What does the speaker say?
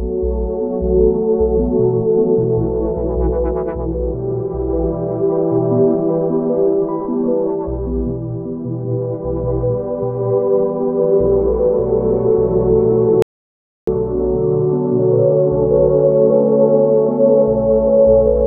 (no speech)